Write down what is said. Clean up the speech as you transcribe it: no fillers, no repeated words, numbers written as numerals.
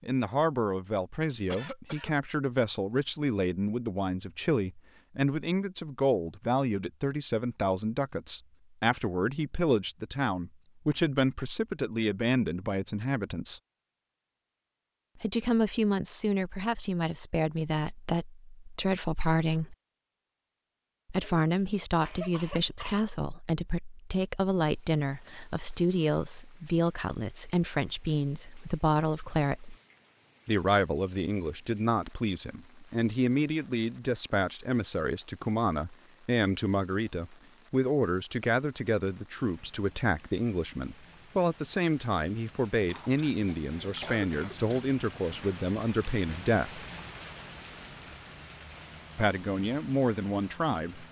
In the harbor of Valparaiso he captured a vessel richly laden with the wines of Chili, and with ingots of gold valued at 37,000 ducats. Afterward he pillaged the town, which had been precipitately abandoned by its inhabitants. Had you come a few months sooner, perhaps you might have spared me that dreadful parting. At Farnham he stopped to view the bishop's castle, and to partake of a light dinner of stewed eels, veal cutlets, and French beans, with a bottle of claret. The arrival of the English did not please him, and he immediately despatched emissaries to Cumana and to Margarita, with orders to gather together the troops to attack the Englishmen, while at the same time he forbade any Indians or Spaniards to hold intercourse with them under pain of death. Patagonia, more than one tribe,